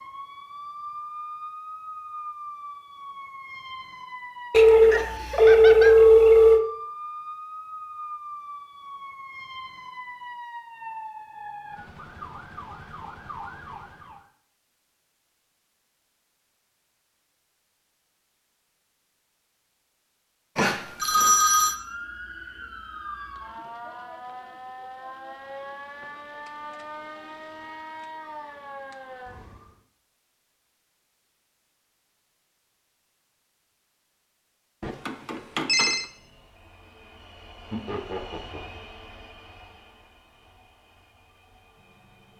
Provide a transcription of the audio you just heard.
(no speech)